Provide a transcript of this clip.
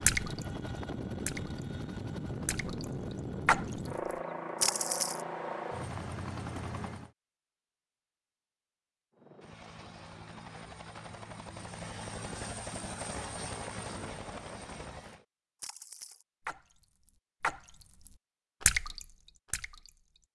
(no speech)